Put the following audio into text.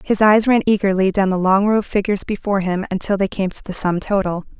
His eyes ran eagerly down the long row of figures before him until they came to the sum total.